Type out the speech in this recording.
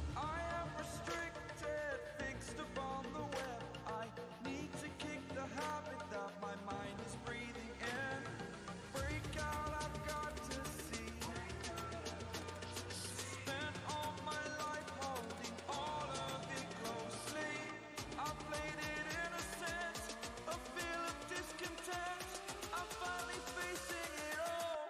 I am restricted, fixed upon the web. I need to kick the habit that my mind is breathing in. Break out, I've got to see. Spent all my life holding all of it closely. I played it innocent, a feel of discontent. I'm finally facing it all.